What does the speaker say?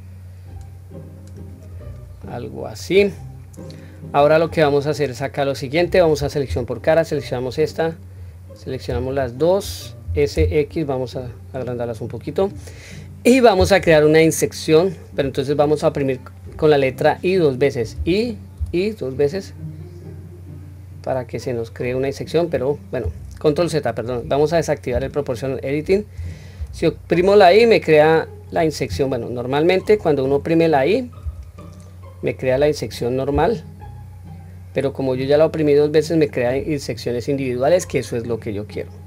Algo así. Ahora lo que vamos a hacer es acá lo siguiente, vamos a selección por cara, seleccionamos esta, seleccionamos las dos, SX, vamos a agrandarlas un poquito y vamos a crear una intersección, pero entonces vamos a oprimir con la letra I 2 veces, I 2 veces, para que se nos cree una intersección, pero bueno, control Z, perdón, vamos a desactivar el proportional editing. Si oprimo la I me crea la intersección, bueno, normalmente cuando uno oprime la I me crea la intersección normal, pero como yo ya la oprimí 2 veces me crea intersecciones individuales, que eso es lo que yo quiero.